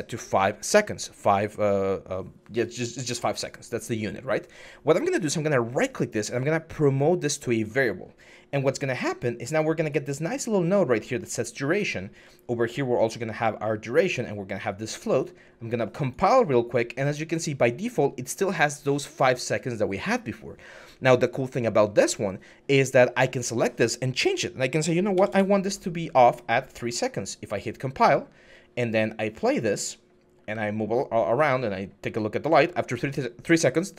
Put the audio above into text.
to 5 seconds. It's just 5 seconds. That's the unit, right? What I'm going to do is I'm going to right-click this, and I'm going to promote this to a variable. And what's going to happen is now we're going to get this nice little node right here that says duration. Over here, we're also going to have our duration, and we're going to have this float. I'm going to compile real quick, and as you can see, by default, it still has those 5 seconds that we had before. Now, the cool thing about this one is that I can select this and change it. And I can say, you know what, I want this to be off at 3 seconds. If I hit compile, and then I play this, and I move around, and I take a look at the light, after 3 seconds,